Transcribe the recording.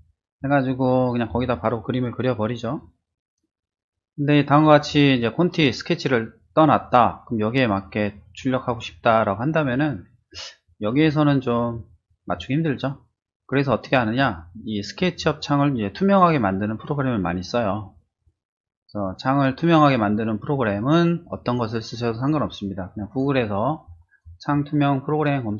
해가지고 그냥 거기다 바로 그림을 그려버리죠. 근데 다음과 같이 이제 콘티 스케치를 떠났다. 그럼 여기에 맞게 출력하고 싶다라고 한다면은 여기에서는 좀 맞추기 힘들죠. 그래서 어떻게 하느냐, 이 스케치업 창을 이제 투명하게 만드는 프로그램을 많이 써요. 그래서 창을 투명하게 만드는 프로그램은 어떤 것을 쓰셔도 상관없습니다. 그냥 구글에서 창 투명 프로그램 검색